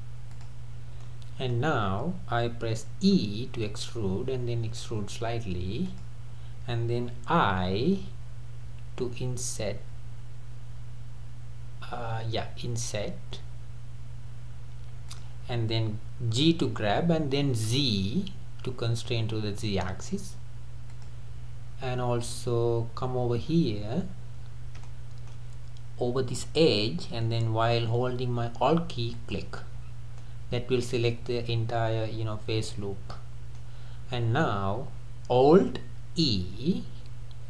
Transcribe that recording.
And now I press E to extrude and then extrude slightly, and then I to inset. Inset, and then G to grab, and then Z to constrain to the Z axis, and also come over here over this edge, and then while holding my Alt key, click. That will select the entire face loop. And now Alt E